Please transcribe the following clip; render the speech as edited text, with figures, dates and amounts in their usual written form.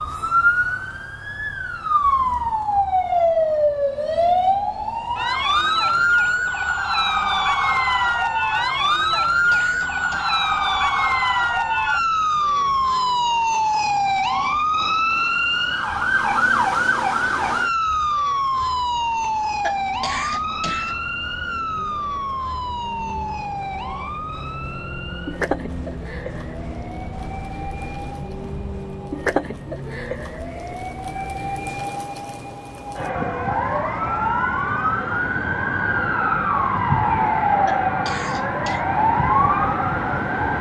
(no speech)